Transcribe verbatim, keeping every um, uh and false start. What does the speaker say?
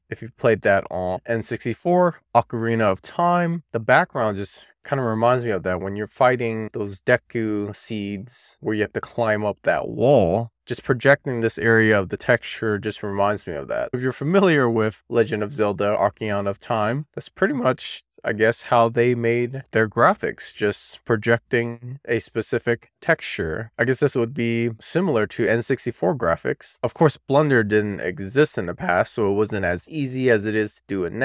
if you've played that on N sixty-four, Ocarina of Time, the background just kind of reminds me of that. When you're fighting those Deku seeds where you have to climb up that wall, just projecting this area of the texture just reminds me of that. If you're familiar with Legend of Zelda Ocarina of Time, that's pretty much, I guess, how they made their graphics, just projecting a specific texture. I guess this would be similar to N sixty-four graphics. Of course, Blender didn't exist in the past, so it wasn't as easy as it is to do it now.